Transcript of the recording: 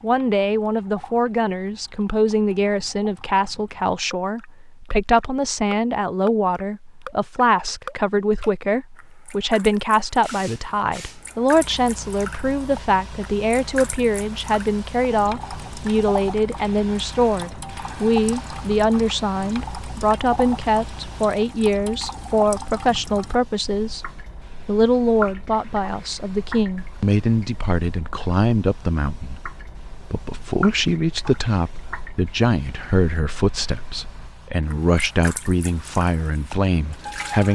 One day, one of the 4 gunners composing the garrison of Castle Calshor picked up on the sand at low water a flask covered with wicker, which had been cast up by the tide. The Lord Chancellor proved the fact that the heir to a peerage had been carried off, mutilated, and then restored. We, the undersigned, brought up and kept for 8 years, for professional purposes, the little lord bought by us of the king. The maiden departed and climbed up the mountain. But before she reached the top, the giant heard her footsteps, and rushed out breathing fire and flame, having